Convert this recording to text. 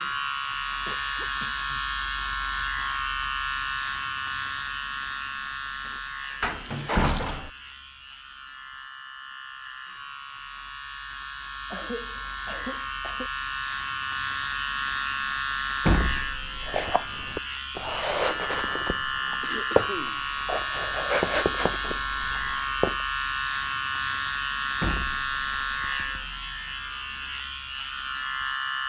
(no speech)